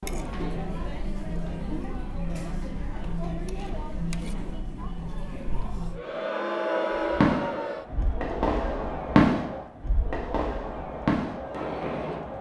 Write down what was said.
(no speech)